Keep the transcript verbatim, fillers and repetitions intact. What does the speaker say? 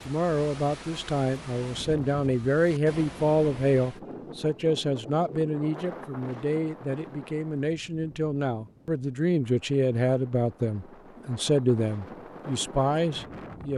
Tomorrow, about this time, I will send down a very heavy fall of hail, such as has not been in Egypt from the day that it became a nation until now, for the dreams which he had had about them, and said to them, You spies, ye